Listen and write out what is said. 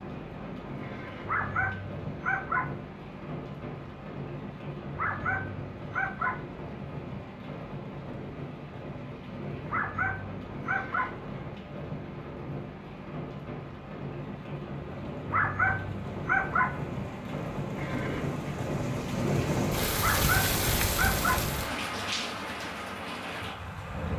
(no speech)